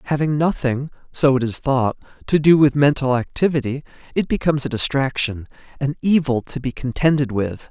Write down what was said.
Having nothing, so it is thought, to do with mental activity, it becomes a distraction, an evil to be contended with.